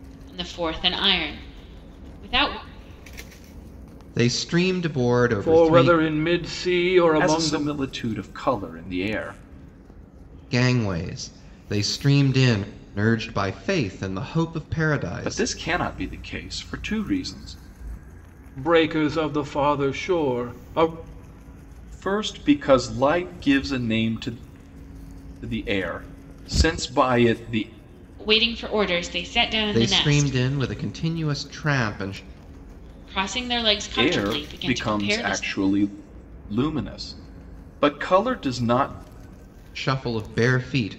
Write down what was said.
and the fourth an iron. Without... They streamed aboard over for whether in mid-sea or among the similitude of color in the air. Gangways. They streamed in, urged by faith and the hope of paradise. But this cannot be the case for two reasons. Breakers of the farther shore. First, because light gives a name to the air, since by it the... Waiting for orders, they sat down in the nest. They streamed in with a continuous tramp and... Crossing their legs comfortably, air becomes actually luminous. But color does not... Shuffle of bare feet